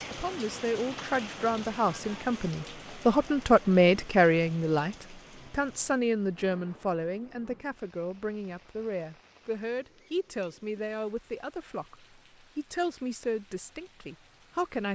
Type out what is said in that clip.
Upon this they all trudged round the house in company, the Hottentot maid carrying the light, Tant Sannie and the German following, and the Kaffer girl bringing up the rear. The herd? He tells me they are with the other flock. He tells me so distinctly. How can I